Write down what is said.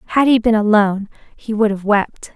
Had he been alone, he would have wept.